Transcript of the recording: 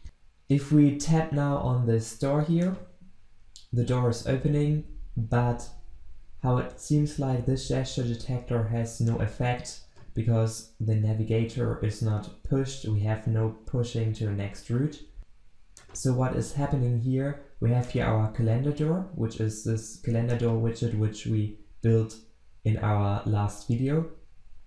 If we tap now on this door here, the door is opening, but how it seems like this gesture detector has no effect because the navigator is not pushed. We have no pushing to the next route. So what is happening here? We have here our calendar door, which is this calendar door widget which we built in our last video.